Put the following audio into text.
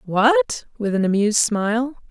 "What?" with an amused smile.